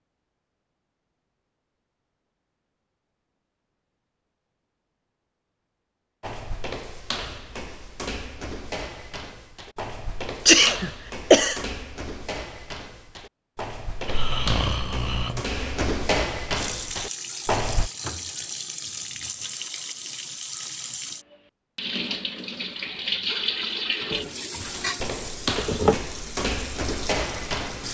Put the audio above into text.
(no speech)